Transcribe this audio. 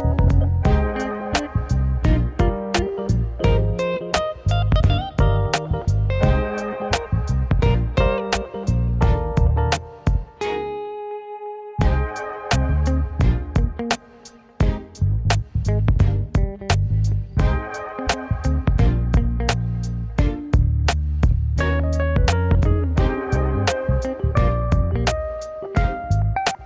(no speech)